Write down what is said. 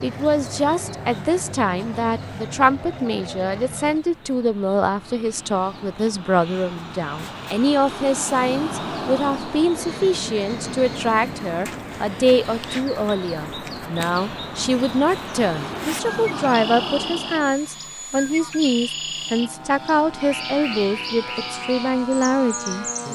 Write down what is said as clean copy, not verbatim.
It was just at this time that the trumpet major descended to the mill after his talk with his brother-in-law. Down. Any of his signs would have been sufficient to attract her a day or two earlier. Now she would not turn. Mr. Hoopdriver put his hands on his knees and stuck out his elbows with extreme angularity.